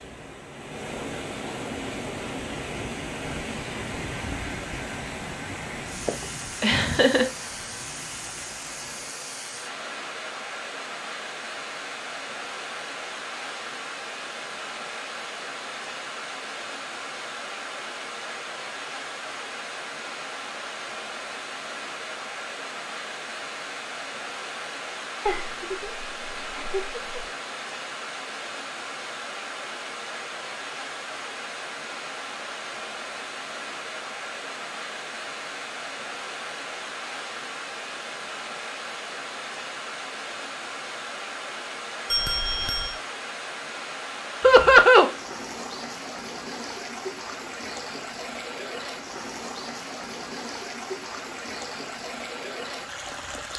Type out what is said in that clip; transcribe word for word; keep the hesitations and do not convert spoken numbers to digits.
(no speech)